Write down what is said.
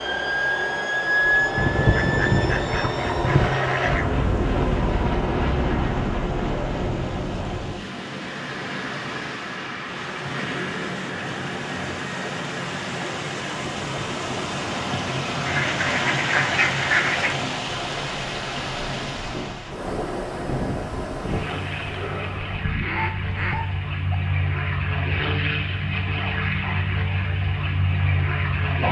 (no speech)